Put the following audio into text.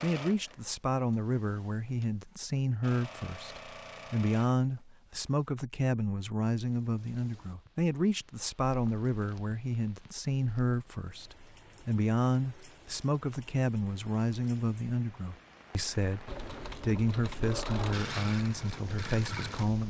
They had reached the spot on the river where he had seen her first, and beyond, the smoke of the cabin was rising above the undergrowth. They had reached the spot on the river where he had seen her first, and beyond, the smoke of the cabin was rising above the undergrowth. He said, digging her fist into her eyes until her face was calm